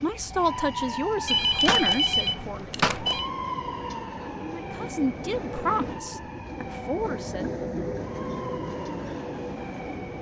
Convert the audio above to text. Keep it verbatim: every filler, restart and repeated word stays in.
My stall touches yours at the corner, said Pork. My cousin did promise. Four, said